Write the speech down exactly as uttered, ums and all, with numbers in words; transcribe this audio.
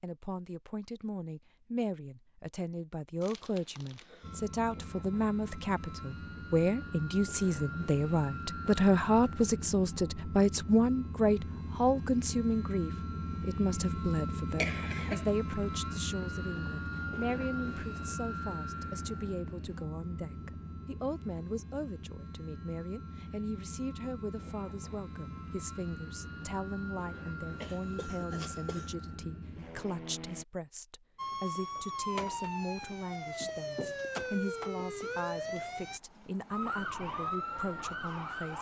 and upon the appointed morning Marian, attended by the old clergyman, set out for the mammoth capital, where in due season they arrived. But her heart was exhausted by its one great whole-consuming grief. It must have bled for them. As they approached the shores of England, Marian improved so fast as to be able to go on deck. The old man was overjoyed to meet Marian, and he received her with a father's welcome. His fingers, talon-like in their horny paleness and rigidity, clutched his breast, as if to tear some mortal anguish thence, and his glassy eyes were fixed in unutterable reproach upon her face.